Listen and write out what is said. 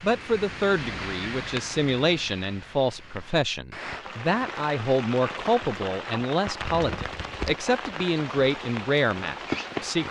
But for the third degree, which is simulation and false profession, that I hold more culpable and less politic, except to be in great and rare matters, secret